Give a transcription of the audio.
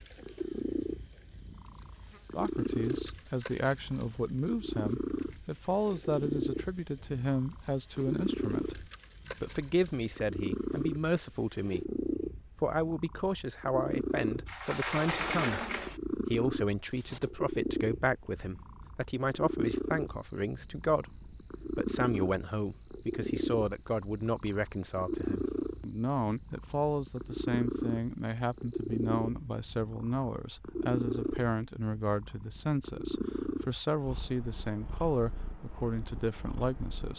Socrates has the action of what moves him, it follows that it is attributed to him as to an instrument. But forgive me, said he, and be merciful to me, for I will be cautious how I offend for the time to come. He also entreated the prophet to go back with him, that he might offer his thank offerings to God. But Samuel went home, because he saw that God would not be reconciled to him. Known, it follows that the same thing may happen to be known by several knowers, as is apparent in regard to the senses, for several see the same color according to different likenesses.